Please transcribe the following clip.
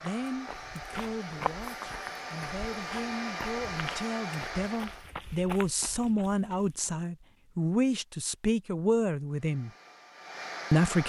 Then he told the watch and bade him go and tell the devil there was someone outside who wished to speak a word with him. In Africa,